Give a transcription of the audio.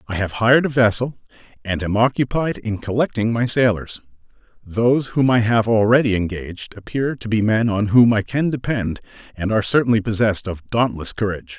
I have hired a vessel, and am occupied in collecting my sailors. Those whom I have already engaged appear to be men on whom I can depend, and are certainly possessed of dauntless courage.